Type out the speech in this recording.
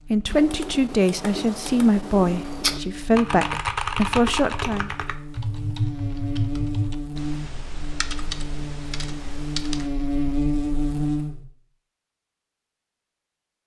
In 22 days I shall see my boy. She fell back, and for a short time